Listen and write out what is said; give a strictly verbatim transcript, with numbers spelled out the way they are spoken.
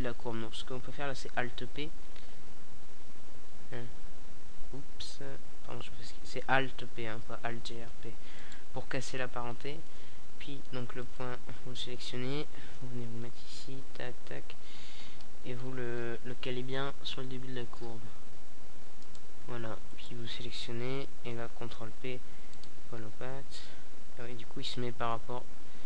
la courbe. Donc ce qu'on peut faire là, c'est Alt P. Hein. Oups. Pardon, c'est Alt P, hein, pas Alt G R P. Pour casser la parenté. Puis donc le point, vous le sélectionnez. Vous venez vous mettre ici. Tac, tac. Et vous le, le calez bien sur le début de la courbe. Voilà. Puis vous sélectionnez. Et là, contrôle P. Follow path. Et du coup, il se met par rapport